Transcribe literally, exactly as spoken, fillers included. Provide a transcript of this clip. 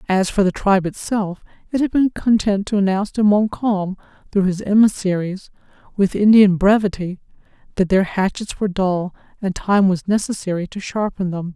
As for the tribe itself, it had been content to announce to Montcalm, through his emissaries, with Indian brevity, that their hatchets were dull and time was necessary to sharpen them.